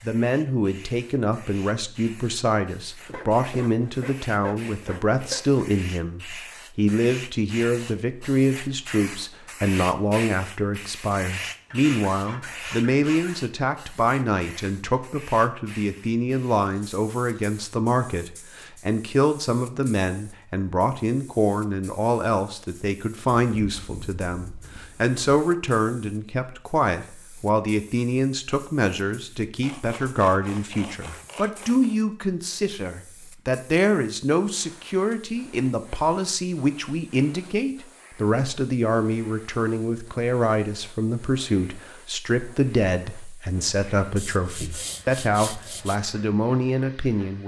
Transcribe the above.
The men who had taken up and rescued Brasidas brought him into the town with the breath still in him. He lived to hear of the victory of his troops, and not long after expired. Meanwhile, the Melians attacked by night and took the part of the Athenian lines over against the market, and killed some of the men, and brought in corn and all else that they could find useful to them, and so returned and kept quiet, while the Athenians took measures to keep better guard in future. But do you consider that there is no security in the policy which we indicate? The rest of the army, returning with Clearidas from the pursuit, stripped the dead and set up a trophy. That's how Lacedaemonian opinion